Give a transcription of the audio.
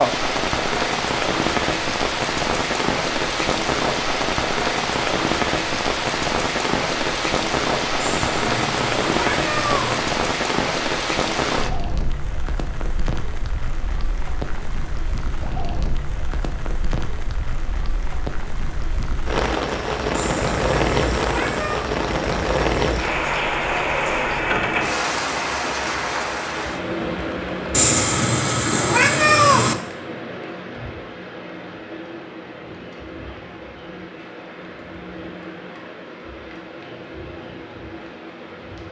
(no speech)